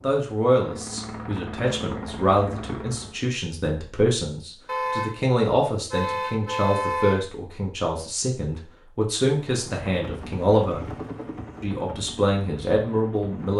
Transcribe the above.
Those royalists whose attachment was rather to institutions than to persons, to the kingly office than to King Charles I or King Charles II, would soon kiss the hand of King Oliver, of displaying his admirable military